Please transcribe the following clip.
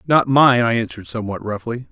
"Not mine," I answered somewhat roughly.